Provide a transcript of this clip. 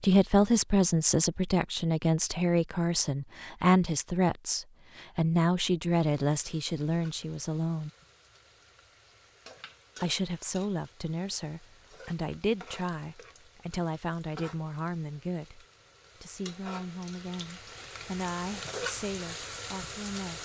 She had felt his presence as a protection against Harry Carson and his threats, and now she dreaded lest he should learn she was alone. "I should have so loved to nurse her, and I did try, until I found I did more harm than good. To see her own home again, and I, a sailor, off her a mess,